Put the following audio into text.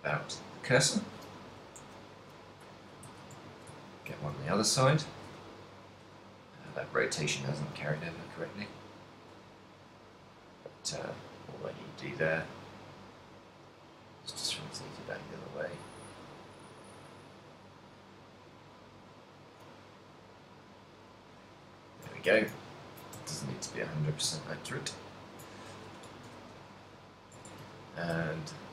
about cursor. Get one on the other side. That rotation hasn't carried over correctly. But all I need to do there is just rotate it back the other way. There we go. It doesn't need to be 100% accurate. And